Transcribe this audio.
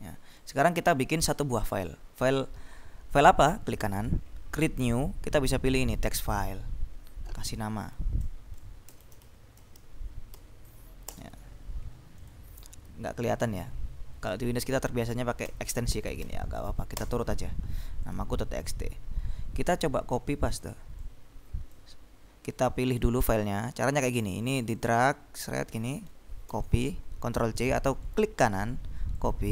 Ya. Sekarang kita bikin satu buah file. File apa? Klik kanan, create new. Kita bisa pilih ini text file. Kasih nama. Ya. Nggak kelihatan ya. Kalau di Windows kita terbiasanya pakai ekstensi kayak gini ya, gak apa-apa, kita turut aja. Namaku .txt. Kita coba copy paste. Kita pilih dulu filenya. Caranya kayak gini. Ini di drag, seret gini, copy, Ctrl C atau klik kanan, copy.